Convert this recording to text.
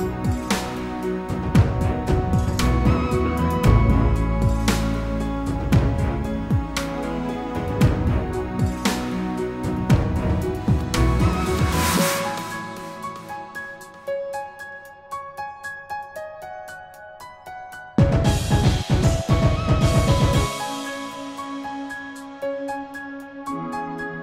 (no speech)